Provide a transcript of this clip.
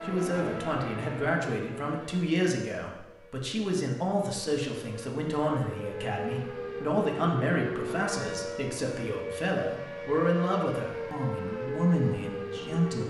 She was over 20 and had graduated from it 2 years ago, but she was in all the social things that went on in the academy, and all the unmarried professors, except the old fellow, were in love with her. Oh, and womanly and gentle